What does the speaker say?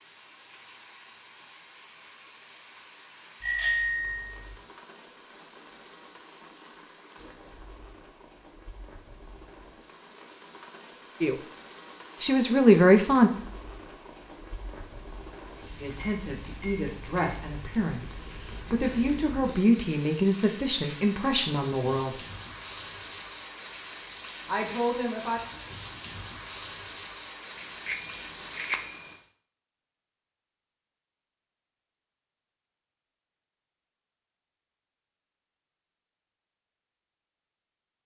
She was really very fond. Attentive to Edith's dress and appearance, with a view to her beauty making a sufficient impression on the world. I told him if I...